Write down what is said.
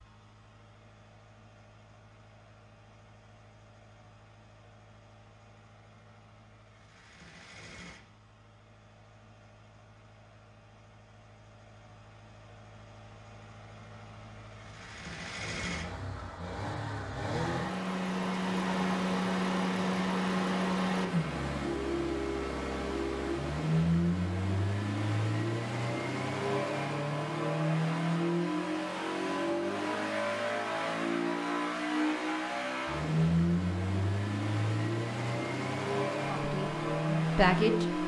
Package